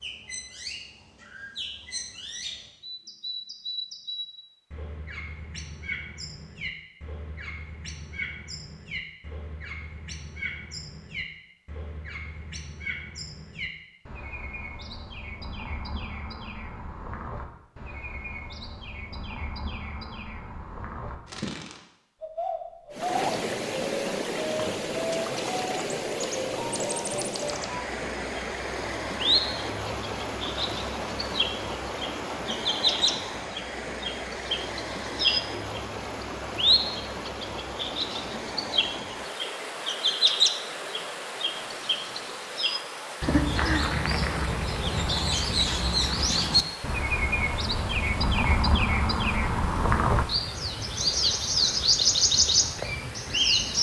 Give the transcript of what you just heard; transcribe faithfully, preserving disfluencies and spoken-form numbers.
(no speech)